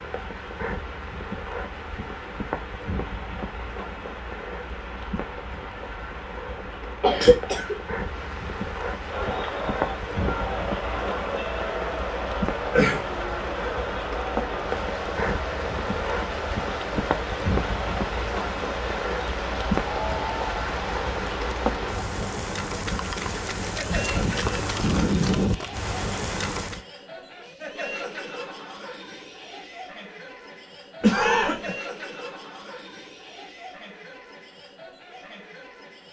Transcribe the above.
(no speech)